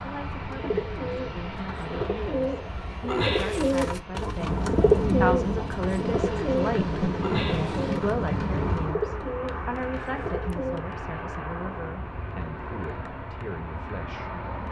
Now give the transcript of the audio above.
Thousands of colored discs of light glow like fairy lamps and are reflected in the solar surface of the river and cool bacterial flesh.